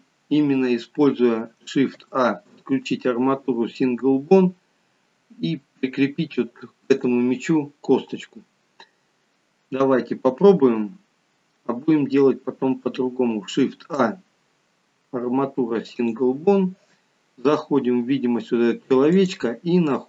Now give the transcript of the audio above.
именно используя Shift-A, подключить арматуру Single Bond и прикрепить вот к этому мечу косточку. Давайте попробуем, а будем делать потом по-другому. Shift-A, арматура Single Bond. Заходим в видимость вот этого человечка и находим